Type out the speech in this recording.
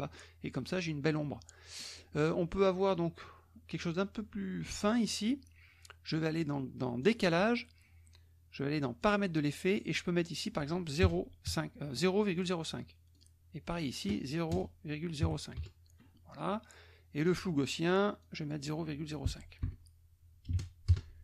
et comme ça j'ai une belle ombre. On peut avoir donc quelque chose d'un peu plus fin ici. Je vais aller dans décalage, je vais aller dans paramètres de l'effet et je peux mettre ici par exemple 0,05 et pareil ici 0,05. Voilà. Et le flou gaussien, je vais mettre 0,05.